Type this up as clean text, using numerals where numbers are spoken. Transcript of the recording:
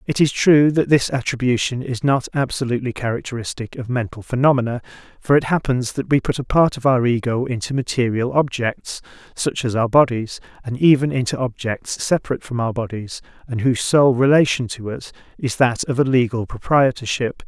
It is true that this attribution is not absolutely characteristic of mental phenomena, for it happens that we put a part of our ego into material objects, such as our bodies, and even into objects separate from our bodies, and whose sole relation to us is that of a legal proprietorship,